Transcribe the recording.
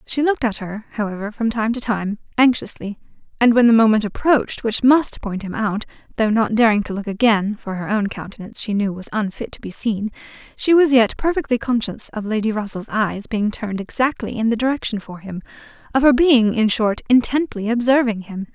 She looked at her, however, from time to time, anxiously, and when the moment approached which must point him out, though not daring to look again, for her own countenance she knew was unfit to be seen, she was yet perfectly conscious of Lady Russell's eyes being turned exactly in the direction for him, of her being, in short, intently observing him.